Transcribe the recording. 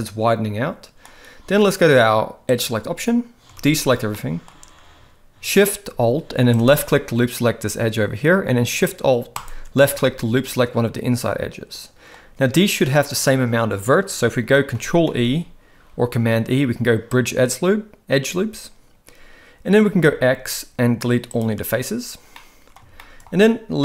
it's widening out. Then let's go to our edge select option, deselect everything, Shift Alt, and then left click to loop select this edge over here, and then Shift Alt, left click to loop select one of the inside edges. Now these should have the same amount of verts, so if we go Control E or Command E, we can go bridge edge loops. And then we can go X and delete only the faces. And then